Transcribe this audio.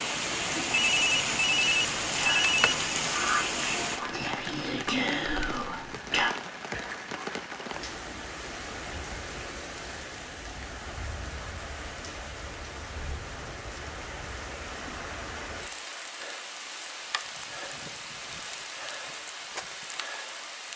(no speech)